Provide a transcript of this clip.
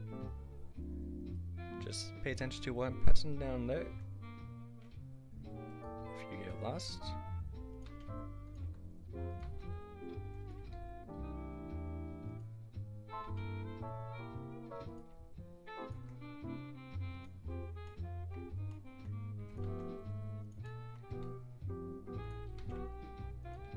Just pay attention to what I'm pressing down there. If you get lost.